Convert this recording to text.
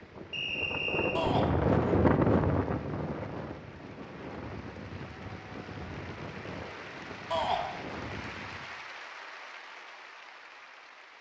(no speech)